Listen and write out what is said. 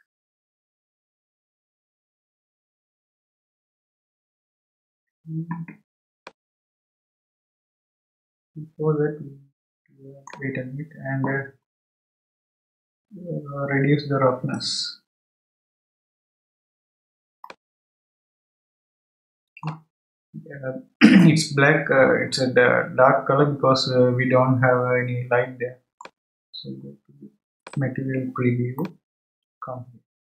Before that, wait a minute and reduce the roughness. It's black, it's a dark color because we don't have any light there. So go to material preview, come here.